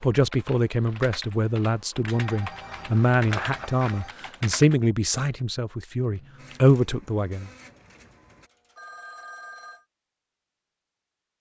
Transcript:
For just before they came abreast of where the lad stood wondering, a man in hacked armour, and seemingly beside himself with fury, overtook the waggon.